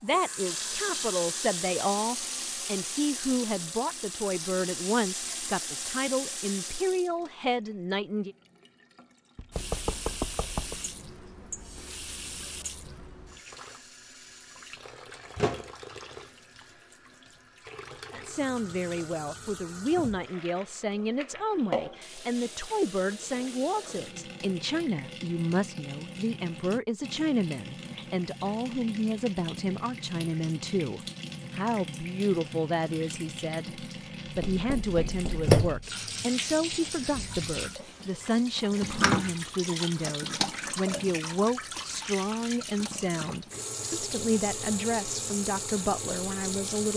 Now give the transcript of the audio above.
"That is capital," said they all, and he who had bought the toy bird at once got the title Imperial Head Nightingale. That sounded very well, for the real nightingale sang in its own way, and the toy bird sang waltzes. In China, you must know, the emperor is a Chinaman, and all whom he has about him are Chinamen too. "How beautiful that is," he said. But he had to attend to his work, and so he forgot the bird. The sun shone upon him through the windows, when he awoke strong and sound. Instantly that address from Dr. Butler when I was a little